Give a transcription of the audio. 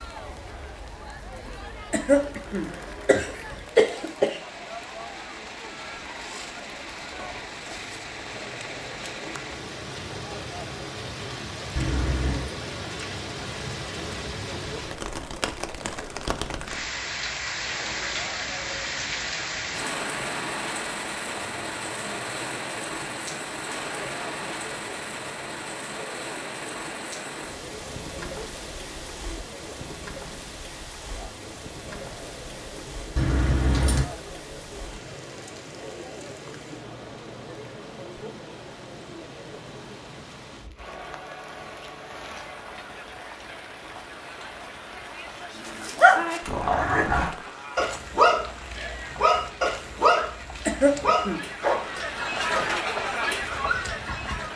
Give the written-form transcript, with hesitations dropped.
(no speech)